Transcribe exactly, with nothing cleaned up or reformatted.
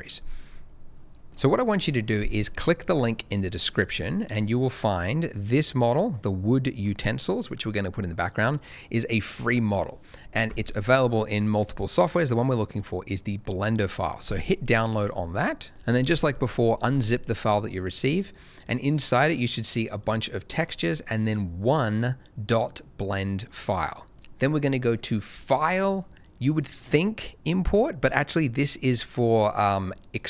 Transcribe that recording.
So what I want you to do is click the link in the description and you will find this model, the wood utensils, which we're going to put in the background, is a free model and it's available in multiple softwares. The one we're looking for is the Blender file. So hit download on that. And then just like before, unzip the file that you receive. And inside it, you should see a bunch of textures and then one .blend file. Then we're going to go to File. You would think import, but actually this is for um,